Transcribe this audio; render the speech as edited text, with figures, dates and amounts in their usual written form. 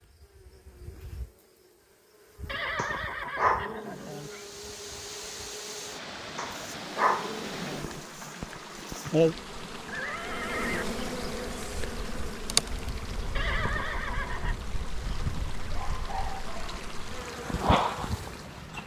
Evet.